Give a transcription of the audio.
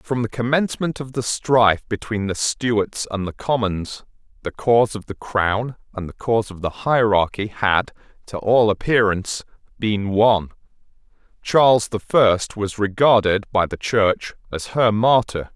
From the commencement of the strife between the Stuarts and the Commons, the cause of the Crown and the cause of the hierarchy had, to all appearance, been one. Charles I was regarded by the Church as her martyr.